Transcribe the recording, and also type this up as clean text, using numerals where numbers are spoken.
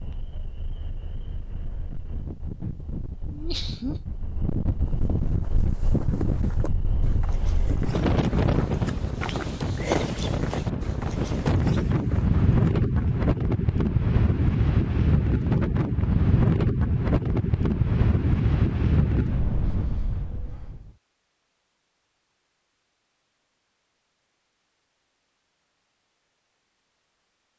(no speech)